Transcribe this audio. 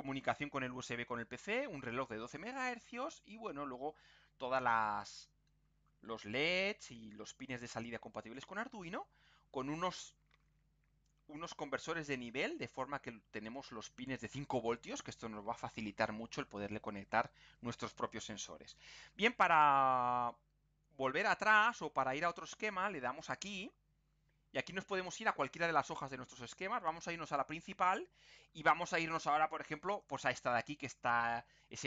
comunicación con el USB con el PC, un reloj de 12 MHz y bueno, luego todas los LEDs y los pines de salida compatibles con Arduino, con unos conversores de nivel, de forma que tenemos los pines de 5 voltios, que esto nos va a facilitar mucho el poderle conectar nuestros propios sensores. Bien, para volver atrás o para ir a otro esquema, le damos aquí, y aquí nos podemos ir a cualquiera de las hojas de nuestros esquemas. Vamos a irnos a la principal y vamos a irnos ahora, por ejemplo, pues a esta de aquí, que está ese